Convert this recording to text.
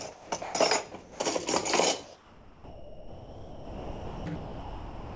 (no speech)